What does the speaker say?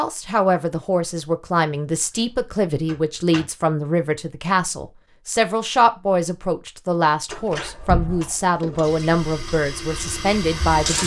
Whilst, however, the horses were climbing the steep acclivity which leads from the river to the castle, several shop boys approached the last horse, from whose saddle bow a number of birds were suspended by the